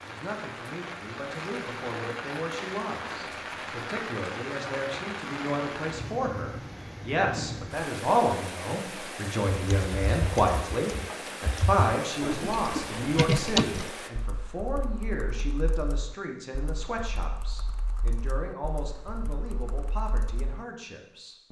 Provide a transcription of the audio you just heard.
There's nothing for me to do but to leave before Ripley where she was, particularly as there seemed to be no other place for her. Yes, but that is all I know, rejoined the young man quietly. At 5, she was lost in New York City, and for 4 years she lived on the streets and in the sweatshops, enduring almost unbelievable poverty and hardships.